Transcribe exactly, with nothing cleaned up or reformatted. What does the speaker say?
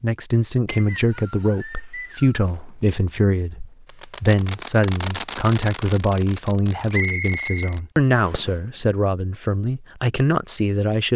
Next instant came a jerk at the rope, futile, if infuriated. Then, suddenly, contact with a body falling heavily against his own. "Now, sir," said Robin firmly, "I cannot see that I should